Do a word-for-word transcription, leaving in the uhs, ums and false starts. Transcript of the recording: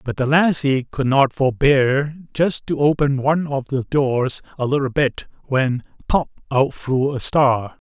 But the lassie could not forbear just to open one of the doors a little bit when pop out flew a star.